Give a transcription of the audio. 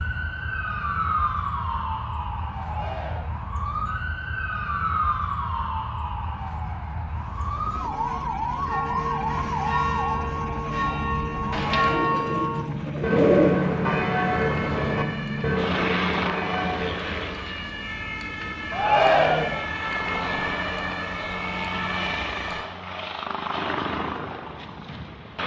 (no speech)